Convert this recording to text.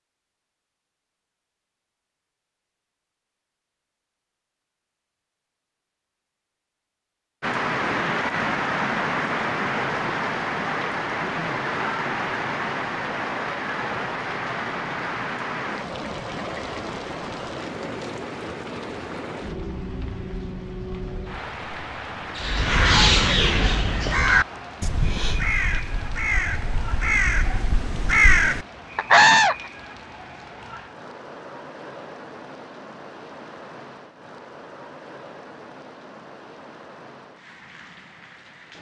(no speech)